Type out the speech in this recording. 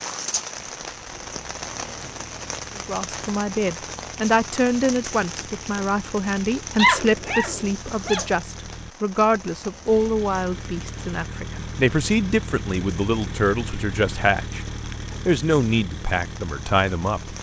grass for my bed, and I turned in at once with my rifle handy and slept the sleep of the just, regardless of all the wild beasts in Africa. They proceed differently with the little turtles which are just hatched. There's no need to pack them or tie them up.